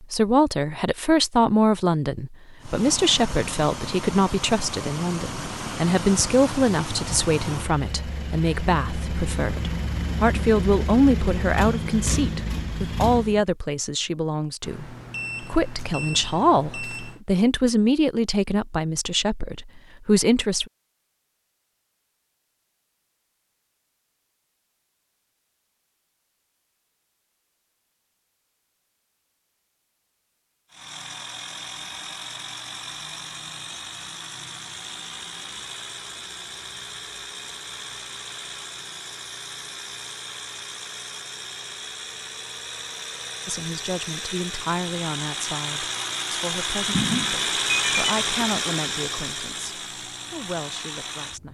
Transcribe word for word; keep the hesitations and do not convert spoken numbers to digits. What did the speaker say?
Sir Walter had at first thought more of London, but Mister Shepherd felt that he could not be trusted in London, and had been skilful enough to dissuade him from it, and make Bath preferred. Hartfield will only put her out of conceit with all the other places she belongs to. Quit Kellynch Hall! The hint was immediately taken up by Mister Shepherd, whose interest and his judgment to be entirely on that side. As for her present comfort, for I cannot lament the acquaintance. How well she looked last night.